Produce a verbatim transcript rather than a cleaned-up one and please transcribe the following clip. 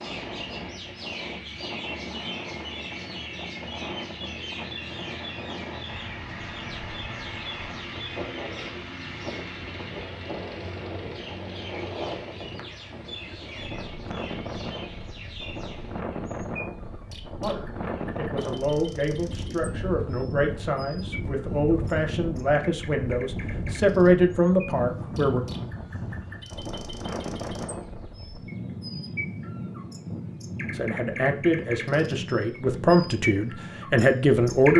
It was a low gabled structure of no great size, with old-fashioned lattice windows separated from the park where were and had acted as magistrate with promptitude and had given orders